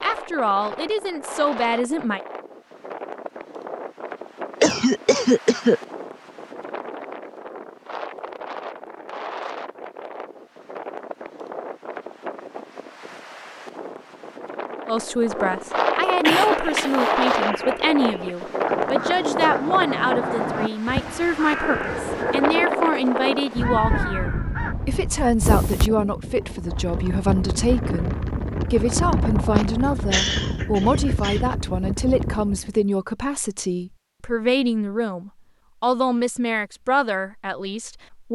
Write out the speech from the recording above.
After all, it isn't so bad as it might. Close to his breast. I had no personal acquaintance with any of you, but judged that one out of the 3 might serve my purpose, and therefore invited you all here. If it turns out that you are not fit for the job you have undertaken, give it up and find another, or modify that one until it comes within your capacity. Pervading the room, although Miss Merrick's brother, at least,